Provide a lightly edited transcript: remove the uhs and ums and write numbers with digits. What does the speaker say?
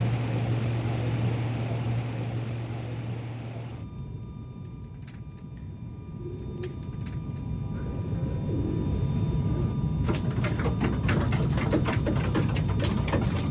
(no speech)